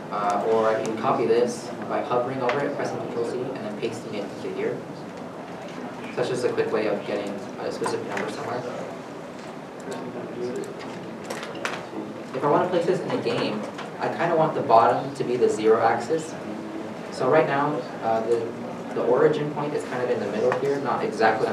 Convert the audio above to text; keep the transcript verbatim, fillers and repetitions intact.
Uh, or I can copy this by hovering over it, pressing control C, and then pasting it to here. So that's just a quick way of getting a specific number somewhere. If I want to place this in a game, I kind of want the bottom to be the zero axis. So right now, uh, the, the origin point is kind of in the middle here, not exactly